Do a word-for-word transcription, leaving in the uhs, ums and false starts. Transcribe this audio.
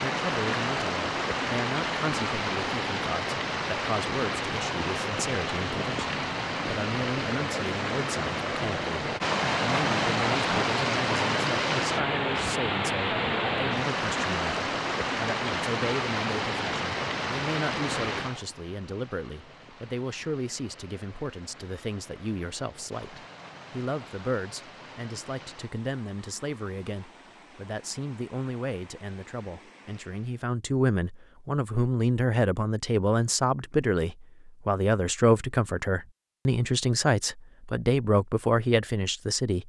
Their trouble is mental. They are not concentrated repeating thoughts that cause words to issue with sincerity and conviction, but are merely enunciating word sounds mechanically. And they read in the newspapers and magazines that the style is so-and-so. They never question the matter, and at once obey the mandate of fashion. They may not do so consciously and deliberately, but they will surely cease to give importance to the things that you yourself slight. He loved the birds, and disliked to condemn them to slavery again, but that seemed the only way to end the trouble. Entering, he found two women, one of whom leaned her head upon the table and sobbed bitterly, while the other strove to comfort her. Many interesting sights, but day broke before he had finished the city,